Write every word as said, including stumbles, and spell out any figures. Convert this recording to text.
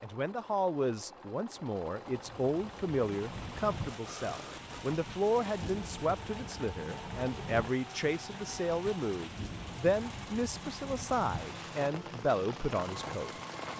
And when the hall was once more its old, familiar, comfortable self, when the floor had been swept of its litter, and every trace of the sail removed, then Miss Priscilla sighed, and Bellew put on his coat.